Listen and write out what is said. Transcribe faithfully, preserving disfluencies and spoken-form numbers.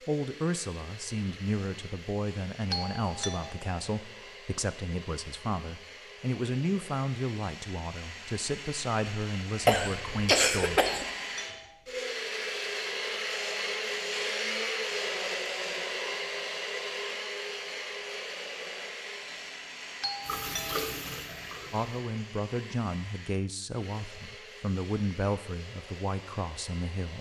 Old Ursula seemed nearer to the boy than anyone else about the castle, excepting it was his father, and it was a newfound delight to Otto to sit beside her and listen to her quaint stories. Otto and Brother John had gazed so often from the wooden belfry of the White Cross on the hill.